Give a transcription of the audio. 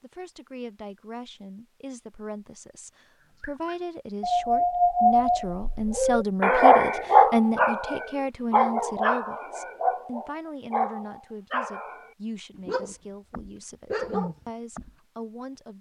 The first degree of digression is the parenthesis, provided it is short, natural, and seldom repeated, and that you take care to announce it always. And finally, in order not to abuse it, you should make a skillful use of it. Otherwise, a want of